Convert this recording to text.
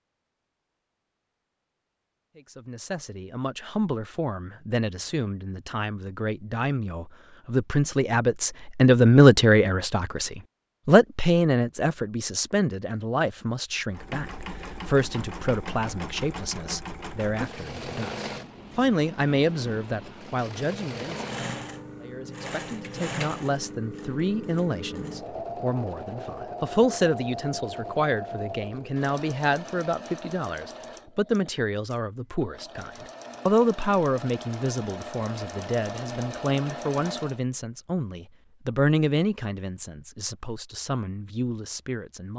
takes of necessity a much humbler form than it assumed in the time of the great daimyo, of the princely abbots, and of the military aristocracy. Let pain and its effort be suspended, and life must shrink back, first into protoplasmic shapelessness, thereafter into dust. Finally, I may observe that while judging against the player is expected to take not less than 3 inhalations, or more than 5. A full set of the utensils required for the game can now be had for about $50, but the materials are of the poorest kind. Although the power of making visible the forms of the dead has been claimed for one sort of incense only, the burning of any kind of incense is supposed to summon viewless spirits and